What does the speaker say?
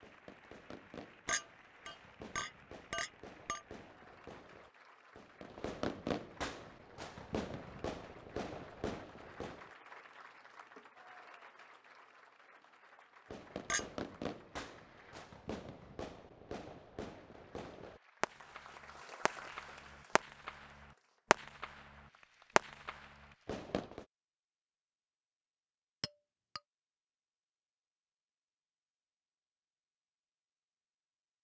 (no speech)